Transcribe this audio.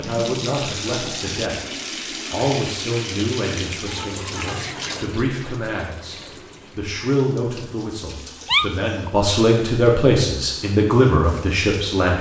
I would not have left the deck. All was still new and interesting to me. The brief commands, the shrill note of the whistle, the men bustling to their places in the glimmer of the ship's landing